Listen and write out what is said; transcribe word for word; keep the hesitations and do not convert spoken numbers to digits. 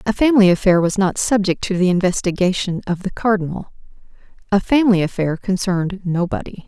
A family affair was not subject to the investigation of the cardinal. A family affair concerned nobody.